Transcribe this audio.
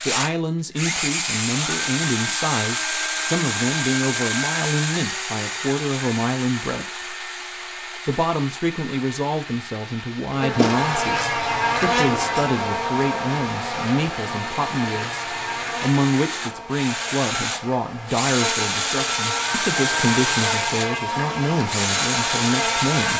The islands increase in number and in size, some of them being over a mile in length by a quarter of a mile in breadth. The bottoms frequently resolve themselves into wide morasses, thickly studded with great elms, maples, and cottonwoods, among which the spring flood has wrought direful destruction. Much of this condition of affairs was not known, however, until next morning,